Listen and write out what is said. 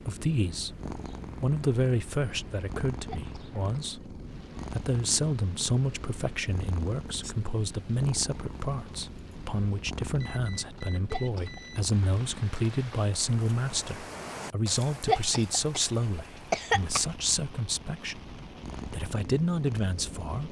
Of these, one of the very first that occurred to me was that there is seldom so much perfection in works composed of many separate parts, upon which different hands had been employed, as in those completed by a single master, a resolve to proceed so slowly and with such circumspection, that if I did not advance far,